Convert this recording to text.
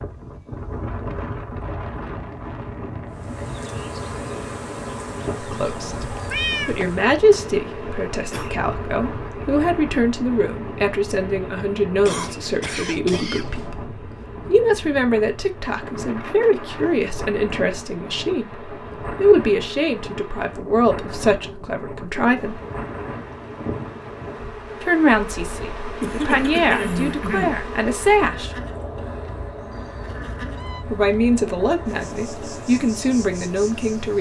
Closed. But your Majesty, protested Calico, who had returned to the room after sending 100 gnomes to search for the Ooga people. You must remember that Tik-Tok is a very curious and interesting machine. It would be a shame to deprive the world of such a clever contrivance. Turn round, Cece. The panier, do declare, and a sash. For by means of the lug magnet, you can soon bring the Gnome King to